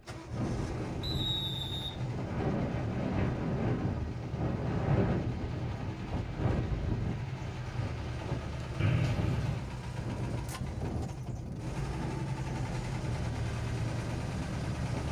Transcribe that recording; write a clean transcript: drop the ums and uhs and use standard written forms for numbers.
(no speech)